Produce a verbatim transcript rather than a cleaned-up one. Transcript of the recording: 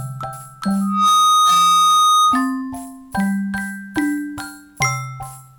(no speech)